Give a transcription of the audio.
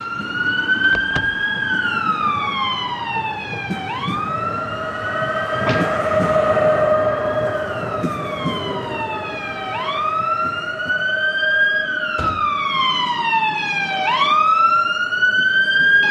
(no speech)